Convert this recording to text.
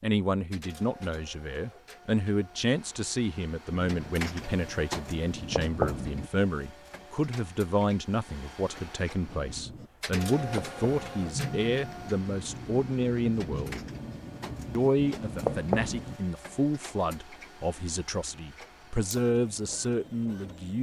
Anyone who did not know Javert, and who had chanced to see him at the moment when he penetrated the antechamber of the infirmary, could have divined nothing of what had taken place, and would have thought his air the most ordinary in the world. Joy of a fanatic in the full flood of his atrocity preserves a certain